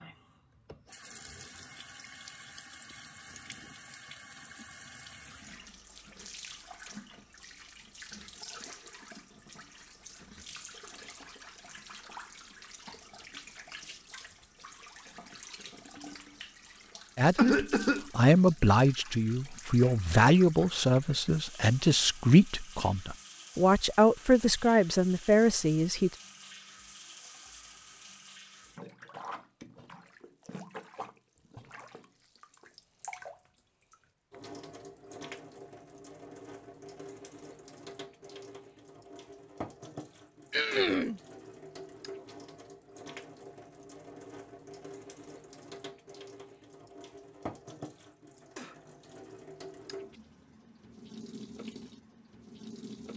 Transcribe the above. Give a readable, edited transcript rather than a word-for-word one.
Adam, I am obliged to you for your valuable services and discreet conduct. Watch out for the scribes and the Pharisees,